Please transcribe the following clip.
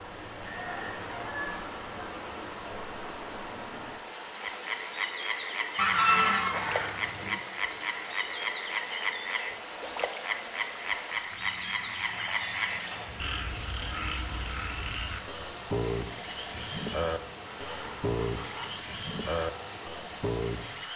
(no speech)